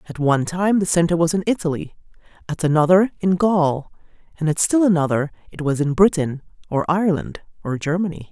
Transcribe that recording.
At one time, the center was in Italy, at another in Gaul, and at still another, it was in Britain, or Ireland, or Germany.